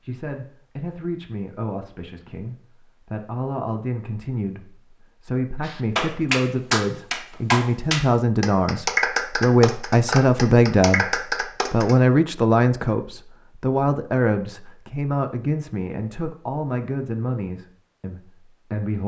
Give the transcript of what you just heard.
She said, "It hath reached me, O auspicious King, that Ala al Din continued, so he packed me 50 loads of goods and gave me 10,000 dinars, wherewith I set out for Baghdad. But when I reached the Lion's Copse, the wild Arabs came out against me and took all my goods and monies, and behold,